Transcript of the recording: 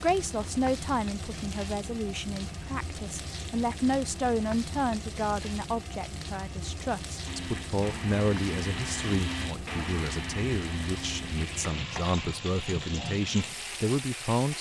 Grace lost no time in putting her resolution into practice, and left no stone unturned regarding the object of her distrust. It's put forth narrowly as a history, or if you will, as a tale, in which, amid some examples worthy of imitation, there will be found